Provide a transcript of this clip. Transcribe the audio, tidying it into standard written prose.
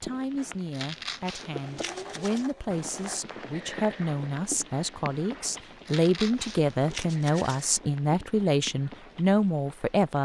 Time is near at hand when the places which have known us as colleagues, labouring together, can know us in that relation no more forever.